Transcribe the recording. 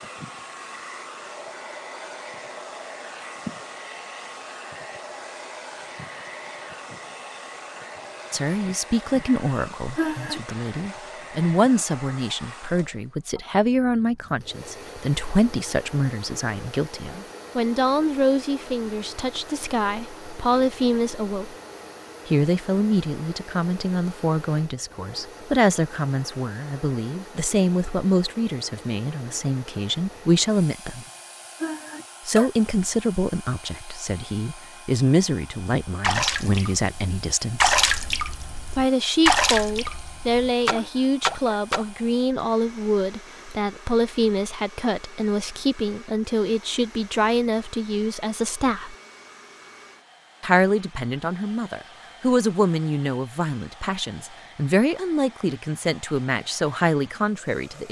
Sir, you speak like an oracle, answered the lady, and one subornation of perjury would sit heavier on my conscience than 20 such murders as I am guilty of. When dawn's rosy fingers touched the sky, Polyphemus awoke. Here they fell immediately to commenting on the foregoing discourse, but as their comments were, I believe, the same with what most readers have made on the same occasion, we shall omit them. So inconsiderable an object, said he, is misery to light minds when it is at any distance. By the sheepfold there lay a huge club of green olive wood that Polyphemus had cut and was keeping until it should be dry enough to use as a staff. Entirely dependent on her mother, who was a woman you know of violent passions, and very unlikely to consent to a match so highly contrary to the